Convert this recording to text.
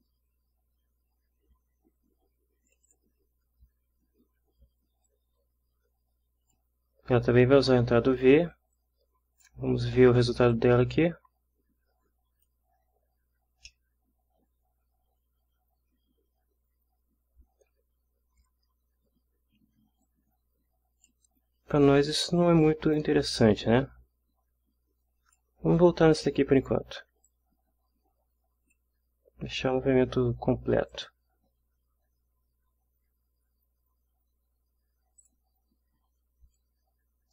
Ela também vai usar a entrada V. Vamos ver o resultado dela aqui. Para nós isso não é muito interessante, né? Vamos voltar nesse daqui por enquanto. Deixar o movimento completo.